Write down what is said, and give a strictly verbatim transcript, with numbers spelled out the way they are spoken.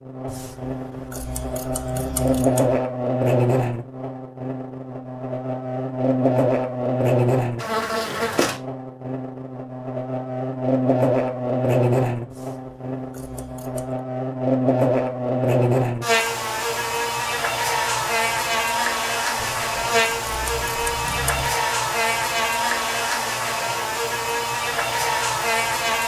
(no speech)